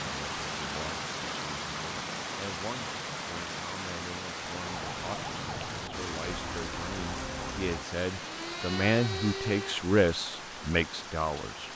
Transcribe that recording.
the box situation. Once when commenting upon the possible widespread money, he had said, "The man who takes risks makes dollars."